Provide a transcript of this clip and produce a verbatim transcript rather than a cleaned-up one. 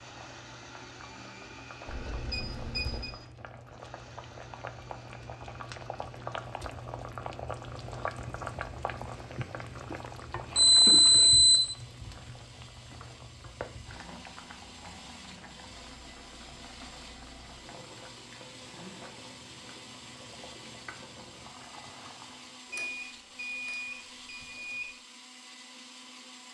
(no speech)